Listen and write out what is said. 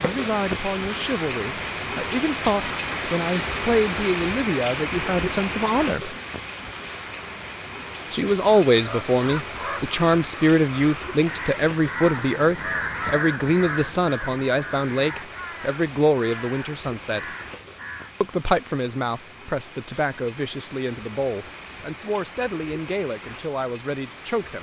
relied upon your chivalry. I even thought, when I played being Olivia, that you had a sense of honor." "She was always before me, the charmed spirit of youth, linked to every foot of the earth, to every gleam of the sun upon the icebound lake, to every glory of the winter sunset." He took the pipe from his mouth, pressed the tobacco viciously into the bowl, and swore steadily in Gaelic until I was ready to choke him.